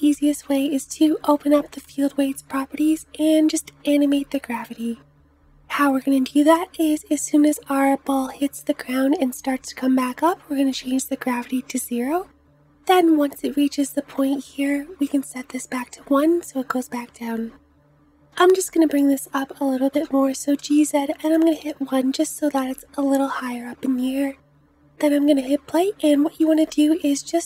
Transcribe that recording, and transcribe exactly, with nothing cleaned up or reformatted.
easiest way is to open up the field weights properties and just animate the gravity. How we're going to do that is as soon as our ball hits the ground and starts to come back up, we're going to change the gravity to zero. Then once it reaches the point here, we can set this back to one so it goes back down. I'm just going to bring this up a little bit more, so G Z, and I'm going to hit one just so that it's a little higher up in the air. Then I'm going to hit play, and what you want to do is just